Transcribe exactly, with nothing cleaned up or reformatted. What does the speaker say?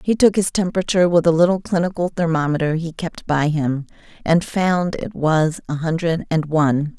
He took his temperature with a little clinical thermometer he kept by him and found it was one hundred and one.